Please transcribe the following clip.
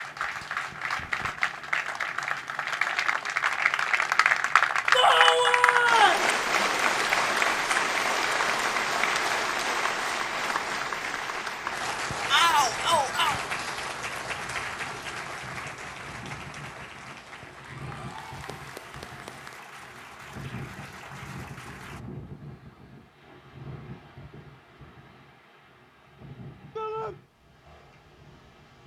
(no speech)